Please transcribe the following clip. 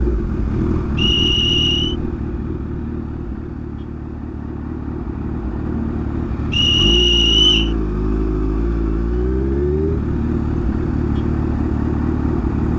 (no speech)